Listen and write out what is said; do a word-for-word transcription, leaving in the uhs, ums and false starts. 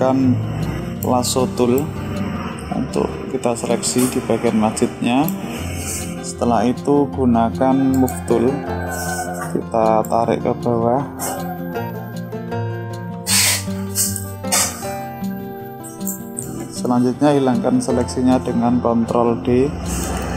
dan lasso tool untuk kita seleksi di bagian masjidnya. Setelah itu gunakan move tool, kita tarik ke bawah. Selanjutnya hilangkan seleksinya dengan kontrol D.